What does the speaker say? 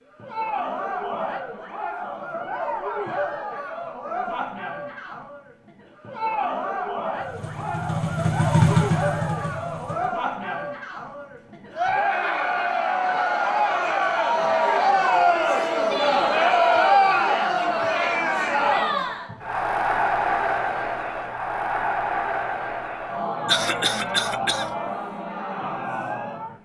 (no speech)